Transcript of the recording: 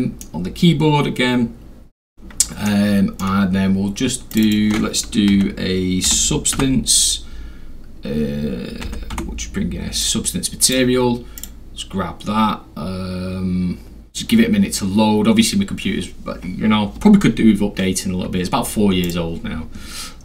on the keyboard again. And then we'll just let's do a substance. We'll just bring in a substance material. Let's grab that. Just give it a minute to load. Obviously my computer's, you know, probably could do with updating a little bit. It's about 4 years old now.